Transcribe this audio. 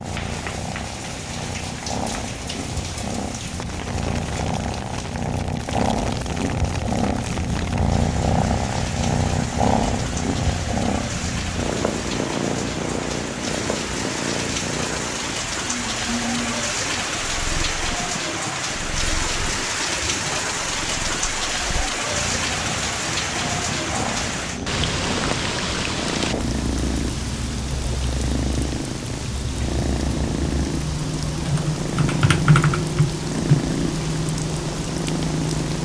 (no speech)